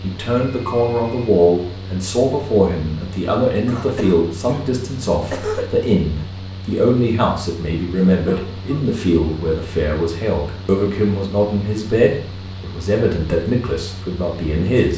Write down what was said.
He turned the corner of the wall and saw before him, at the other end of the field, some distance off, the inn, the only house, it may be remembered, in the field where the fair was held. Overcombe was not in his bed. It was evident that Nicholas could not be in his.